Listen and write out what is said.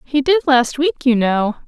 He did last week, you know.